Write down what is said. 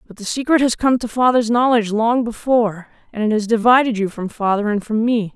But the secret has come to Father's knowledge long before, and it has divided you from Father and from me.